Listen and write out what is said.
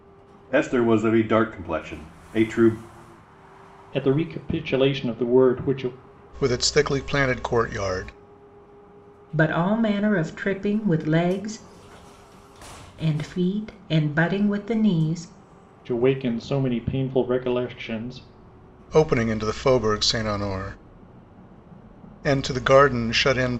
Esther was of a dark complexion, a true... At the recapitulation of the word which... with its thickly planted courtyard. But all manner of tripping with legs and feet and butting with the knees, which awakened so many painful recollections, opening into the Faubourg Saint-Honore, and to the garden shut in